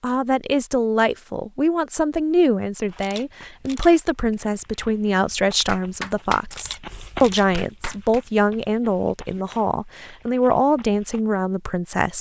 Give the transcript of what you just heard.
"Ah, that is delightful! We want something new," answered they, and placed the Princess between the outstretched arms of the fox. Giants, both young and old, in the hall, and they were all dancing round the Princess.